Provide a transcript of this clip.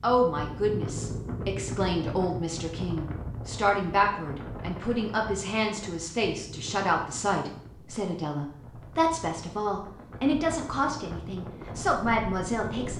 "Oh my goodness," exclaimed old Mr. King, starting backward and putting up his hands to his face to shut out the sight. Said Adela, "That's best of all, and it doesn't cost anything, so Mademoiselle takes